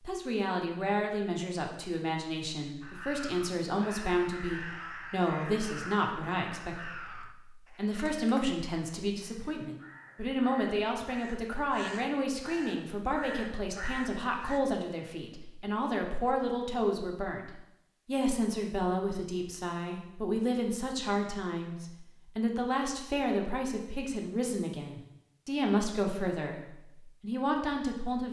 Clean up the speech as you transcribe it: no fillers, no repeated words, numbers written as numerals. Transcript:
Because reality rarely measures up to imagination, the first answer is almost bound to be, no, this is not what I expected. And the first emotion tends to be disappointment. But in a moment they all sprang up with a cry and ran away screaming, for Barbaik had placed pans of hot coals under their feet, and all their poor little toes were burned. Yes, answered Bella with a deep sigh, but we live in such hard times, and at the last fair the price of pigs had risen again. Dia must go further, and he walked on to Pont